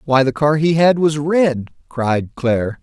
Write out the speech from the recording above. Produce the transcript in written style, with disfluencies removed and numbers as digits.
"Why, the car he had was red!" cried Claire.